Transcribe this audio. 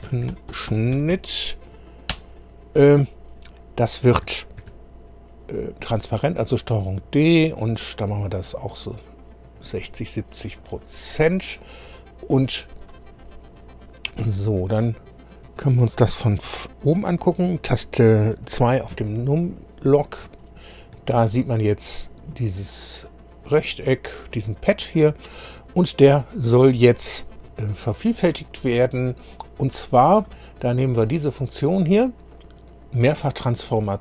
Schnitt. Das wird transparent, also Steuerung D, und da machen wir das auch so 60-70%. Und so, dann können wir uns das von oben angucken. Taste 2 auf dem Num-Log. Da sieht man jetzt dieses Rechteck, diesen Pad hier. Und der soll jetzt vervielfältigt werden. Und zwar, da nehmen wir diese Funktion hier, Mehrfachtransformation.